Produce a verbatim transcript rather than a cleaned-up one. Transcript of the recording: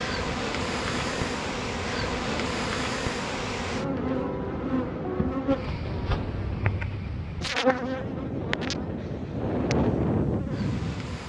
(no speech)